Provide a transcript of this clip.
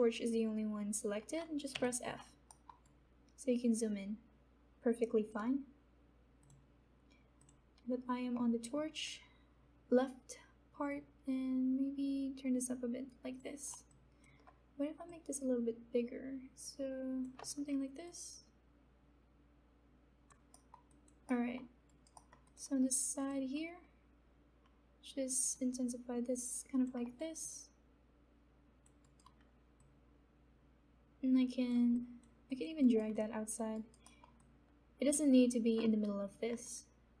Torch is the only one selected, and just press F. So you can zoom in perfectly fine. But I am on the torch left part, and maybe turn this up a bit like this. What if I make this a little bit bigger? So something like this. Alright, so on this side here, just intensify this kind of like this. And I can even drag that outside. It doesn't need to be in the middle of this.